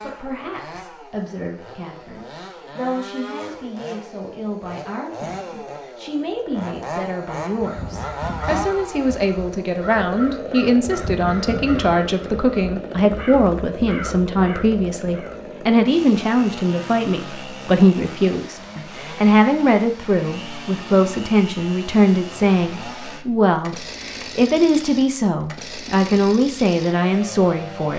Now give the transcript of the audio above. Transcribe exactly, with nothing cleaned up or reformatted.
Perhaps, observed Catherine, though she has behaved so ill by our family, she may behave better by yours. As soon as he was able to get around, he insisted on taking charge of the cooking. I had quarreled with him some time previously, and had even challenged him to fight me, but he refused, and having read it through with close attention, returned it saying, "Well, if it is to be so, I can only say that I am sorry for it.